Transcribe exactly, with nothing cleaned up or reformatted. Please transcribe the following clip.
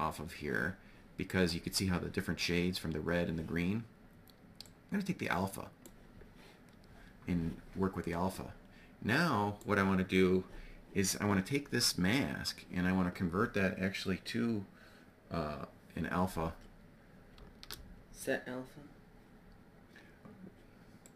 off of here because you can see how the different shades from the red and the green. I'm going to take the alpha and work with the alpha. Now what I want to do is I want to take this mask and I want to convert that actually to uh, an alpha. Set alpha?